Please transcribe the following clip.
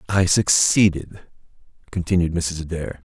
I succeeded, continued Mrs. Adair.